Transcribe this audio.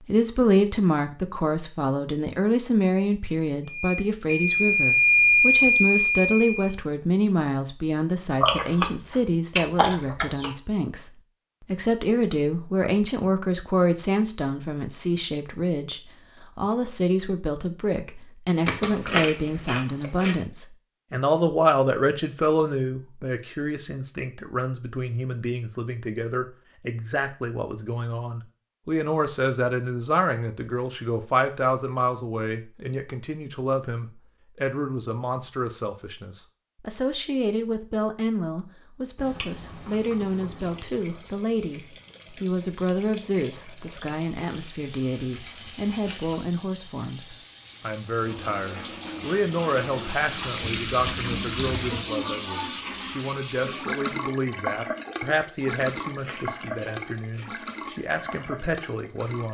It is believed to mark the course followed in the early Sumerian period by the Euphrates River, which has moved steadily westward many miles beyond the sites of ancient cities that were erected on its banks. Except Eridu, where ancient workers quarried sandstone from its C-shaped ridge, all the cities were built of brick, and excellent clay being found in abundance. And all the while that wretched fellow knew, by a curious instinct that runs between human beings living together, exactly what was going on. Leonora says that in desiring that the girl should go 5,000 miles away, and yet continue to love him, Edward was a monster of selfishness. Associated with Bel-Enlil was Beltus, later known as Beltu, the Lady. He was a brother of Zeus, the sky and atmosphere deity, and had bull and horse forms. I am very tired. Leonora held passionately the doctrine that the girl didn't love Edward. She wanted desperately to believe that. Perhaps he had had too much whiskey that afternoon. She asked him perpetually what he wanted.